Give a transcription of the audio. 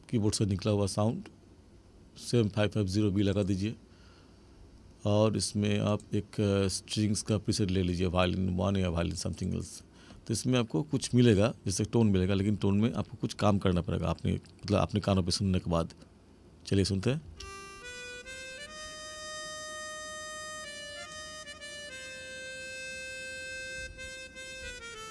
Keyboard से निकला हुआ साउंड 7550B लगा दीजिए और इसमें आप एक स्ट्रिंग्स का प्रीसेट ले लीजिए, वायलिन 1 या वायलिन समथिंग एल्स। तो इसमें आपको कुछ मिलेगा, जैसे टोन मिलेगा, लेकिन टोन में आपको कुछ काम करना पड़ेगा आपने, मतलब अपने कानों पे सुनने के बाद। चलिए सुनते हैं।